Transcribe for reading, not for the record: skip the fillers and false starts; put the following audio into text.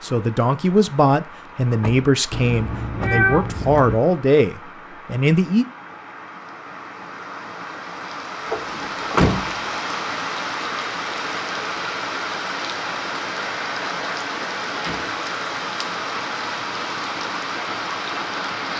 So the donkey was bought, and the neighbors came, and they worked hard all day. And in the evening,